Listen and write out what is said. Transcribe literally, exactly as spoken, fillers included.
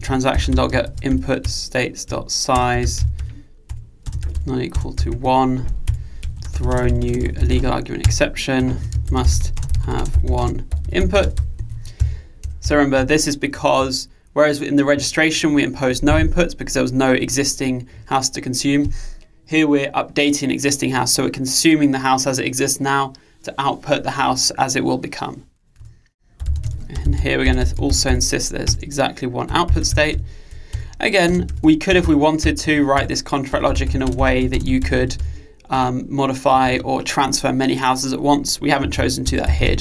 transaction.getInput states.size not equal to one. Throw new illegal argument exception, must have one input. So remember, this is because whereas in the registration we imposed no inputs because there was no existing house to consume, here we're updating an existing house, so we're consuming the house as it exists now to output the house as it will become. And here we're going to also insist there's exactly one output state. Again, we could, if we wanted to, write this contract logic in a way that you could um, modify or transfer many houses at once. We haven't chosen to do that here.